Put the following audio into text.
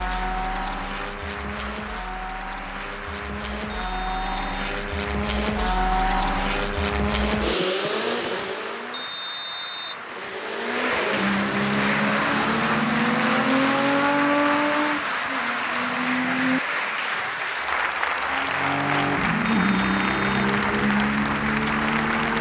(no speech)